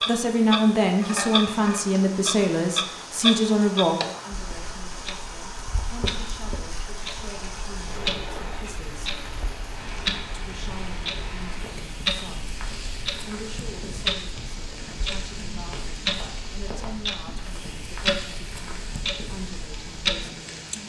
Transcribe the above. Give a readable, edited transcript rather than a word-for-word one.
Thus every now and then he saw in fancy amid the sailors, seated on a rock,